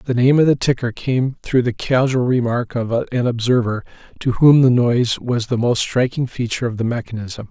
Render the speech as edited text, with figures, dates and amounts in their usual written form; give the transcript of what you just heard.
The name of the ticker came through the casual remark of an observer to whom the noise was the most striking feature of the mechanism.